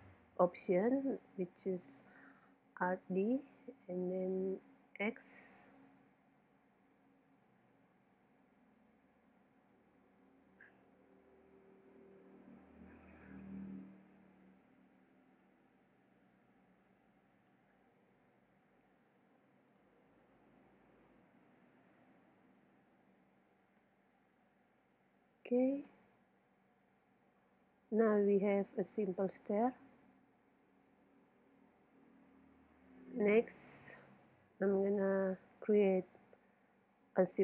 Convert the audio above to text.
option, which is Alt D and then X. Okay, now we have a simple stair. Next, I'm gonna create a simple